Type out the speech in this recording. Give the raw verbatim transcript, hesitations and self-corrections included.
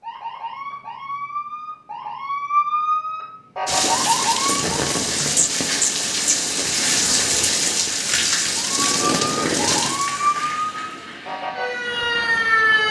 (no speech)